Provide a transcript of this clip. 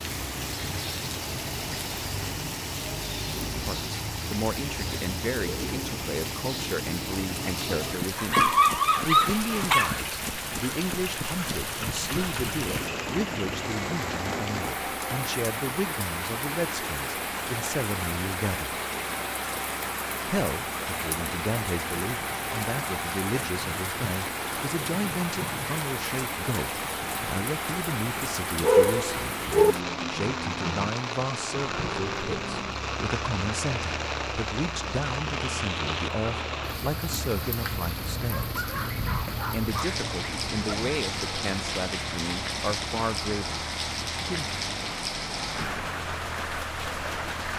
The more intricate and varied the interplay of culture and breed and character within it. With Indian guides, the English hunted and slew the deer with which they used in the night, and shared the wigwams of the redskins in ceremonial gatherings. Hell, according to Dante's belief, and that of the religious of his day, was a gigantic funnel-shaped gulf directly beneath the city of Jerusalem, shaped into 9 vast circles or pits, with a common center that reached down to the center of the earth like a circular flight of stairs. And the difficulties in the way of the Pan-Slavic dream are far greater.